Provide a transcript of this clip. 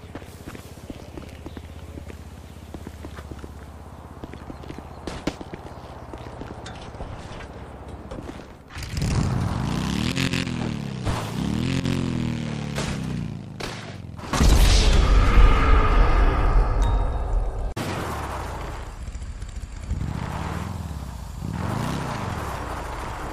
(no speech)